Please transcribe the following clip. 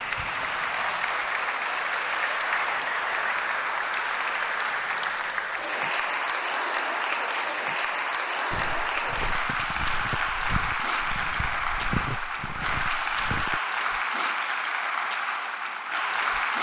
(no speech)